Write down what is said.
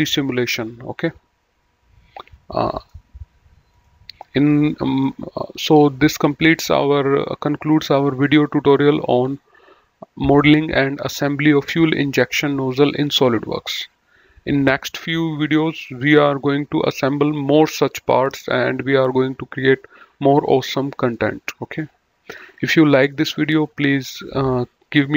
simulation. Okay. So this concludes our video tutorial on modeling and assembly of fuel injection nozzle in SolidWorks. In next few videos we are going to assemble more such parts and we are going to create more awesome content. Okay, if you like this video, please give me